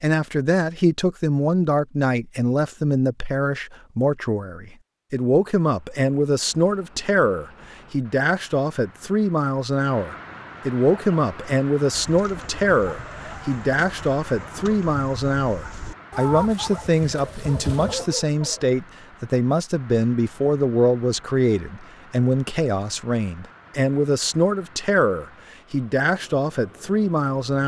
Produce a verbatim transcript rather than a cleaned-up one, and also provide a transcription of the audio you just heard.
And after that he took them one dark night and left them in the parish mortuary. It woke him up, and with a snort of terror, he dashed off at three miles an hour. It woke him up, and with a snort of terror, he dashed off at three miles an hour. I rummaged the things up into much the same state that they must have been before the world was created, and when chaos reigned. And with a snort of terror, he dashed off at three miles an hour.